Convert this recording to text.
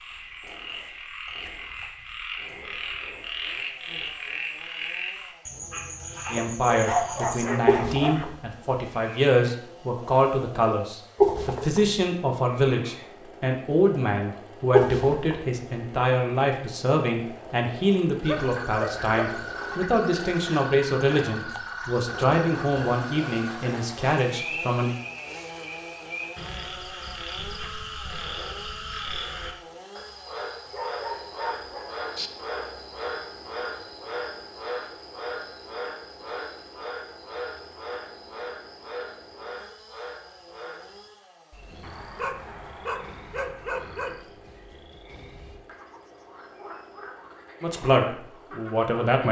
The empire between 19 and 45 years were called to the colors. The physician of our village, an old man who had devoted his entire life to serving and healing the people of Palestine without distinction of race or religion, was driving home one evening in his carriage from an much blood, whatever that might